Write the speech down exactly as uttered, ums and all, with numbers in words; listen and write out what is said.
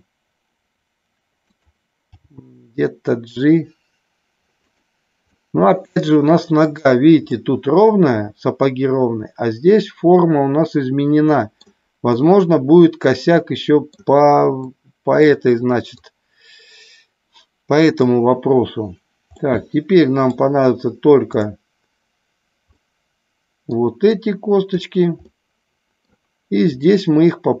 Где-то G. Ну, опять же, у нас нога, видите, тут ровная, сапоги ровные, а здесь форма у нас изменена. Возможно, будет косяк еще по, по этой, значит, по этому вопросу. Так, теперь нам понадобится только вот эти косточки. И здесь мы их попробуем.